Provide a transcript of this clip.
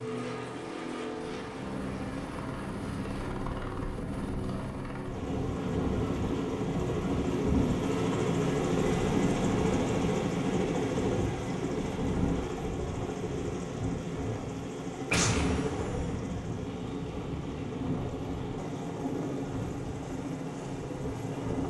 (no speech)